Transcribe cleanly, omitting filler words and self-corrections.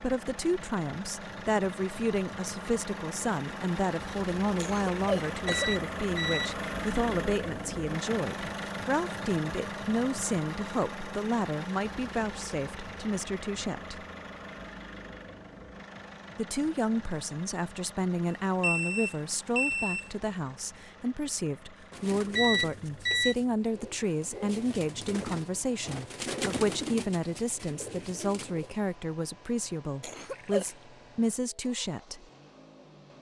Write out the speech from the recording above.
But of the two triumphs, that of refuting a sophistical son and that of holding on a while longer to a state of being which, with all abatements, he enjoyed, Ralph deemed it no sin to hope the latter might be vouchsafed to Mr. Touchett. The two young persons, after spending an hour on the river, strolled back to the house and perceived Lord Warburton sitting under the trees and engaged in conversation, of which even at a distance the desultory character was appreciable, with Mrs. Touchett.